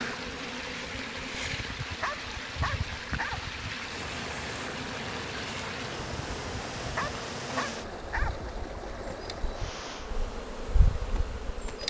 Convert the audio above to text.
(no speech)